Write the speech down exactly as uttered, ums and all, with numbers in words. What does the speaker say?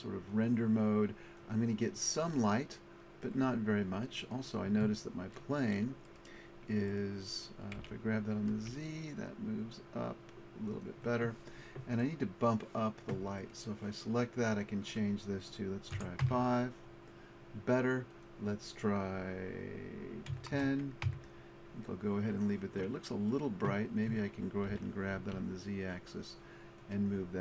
sort of render mode. I'm going to get some light, but not very much. Also, I notice that my plane is, uh, if I grab that on the Z, that moves up a little bit better. And I need to bump up the light. So if I select that, I can change this to, let's try five. Better. Let's try ten. I'll go ahead and leave it there. It looks a little bright. Maybe I can go ahead and grab that on the Z-axis and move that.